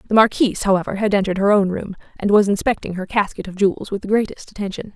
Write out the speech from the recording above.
The Marquise, however, had entered her own room, and was inspecting her casket of jewels with the greatest attention.